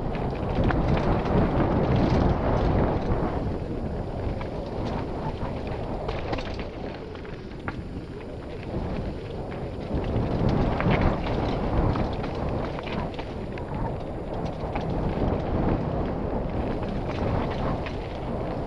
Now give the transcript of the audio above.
(no speech)